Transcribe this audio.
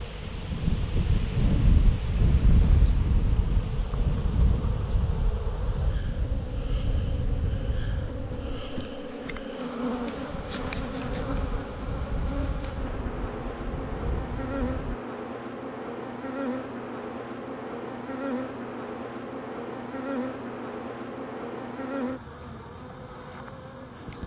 (no speech)